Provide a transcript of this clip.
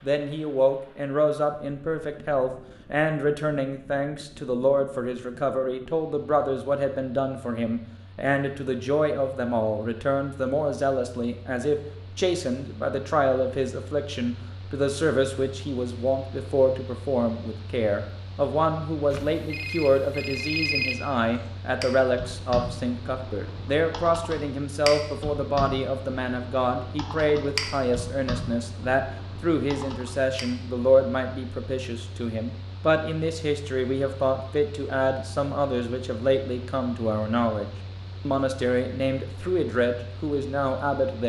Then he awoke and rose up in perfect health, and returning thanks to the Lord for his recovery, told the brothers what had been done for him, and to the joy of them all returned the more zealously, as if chastened by the trial of his affliction, to the service which he was wont before to perform with care, of one who was lately cured of a disease in his eye at the relics of St. Cuthbert. There, prostrating himself before the body of the man of God, he prayed with pious earnestness that, through his intercession, the Lord might be propitious to him. But in this history we have thought fit to add some others which have lately come to our knowledge. A monastery named Thruidred, who is now abbot there,